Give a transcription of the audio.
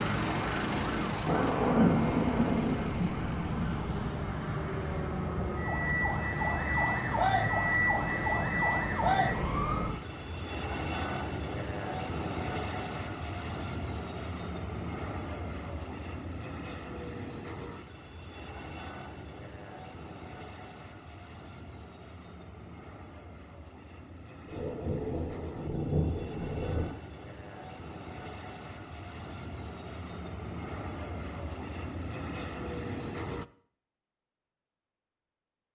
(no speech)